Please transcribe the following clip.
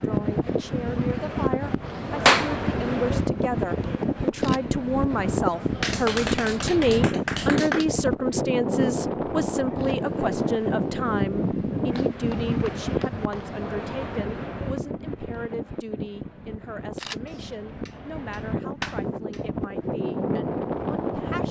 drawing a chair near the fire, I stirred the embers together and tried to warm myself. Her return to me, under these circumstances, was simply a question of time. Any duty which she had once undertaken was an imperative duty in her estimation, no matter how trifling it might be, and what